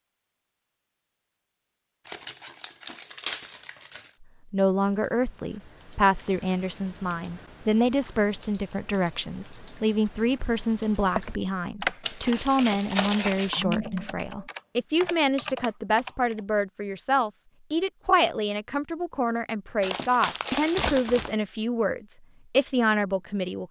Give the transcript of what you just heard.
No longer earthly, passed through Anderson's mind. Then they dispersed in different directions, leaving 3 persons in black behind, 2 tall men and 1 very short and frail. If you've managed to cut the best part of the bird for yourself, eat it quietly in a comfortable corner and praise God. I intend to prove this in a few words, if the Honorable Committee will